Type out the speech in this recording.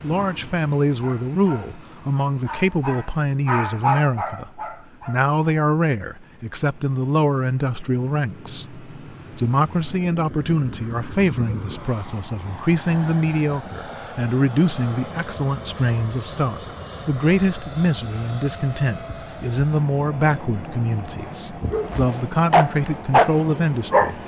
Large families were the rule among the capable pioneers of America. Now they are rare, except in the lower industrial ranks. Democracy and opportunity are favoring this process of increasing the mediocre and reducing the excellent strains of stock. The greatest misery and discontent is in the more backward communities. Of the concentrated control of industry